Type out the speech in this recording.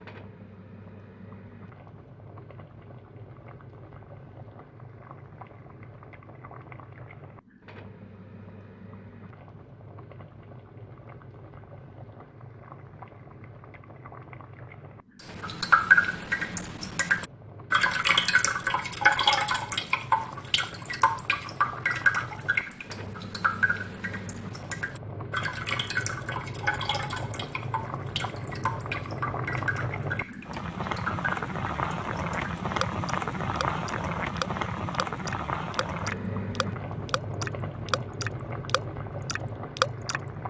(no speech)